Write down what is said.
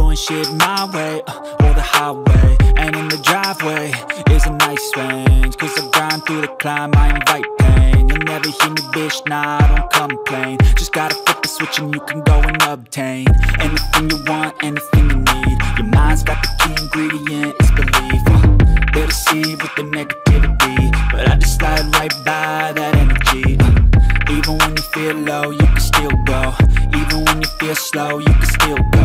Doing shit my way, or the highway. And in the driveway is a nice range. Cause I grind through the climb, I invite pain. You'll never hear me, bitch, nah, I don't complain. Just gotta flip the switch and you can go and obtain anything you want, anything you need. Your mind's got the key ingredient, it's belief. They're deceived with the negativity, but I just slide right by that energy. Even when you feel low, you can still go. Even when you feel slow, you can still go.